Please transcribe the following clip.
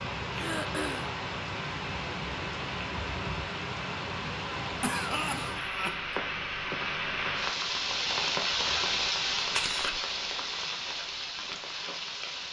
(no speech)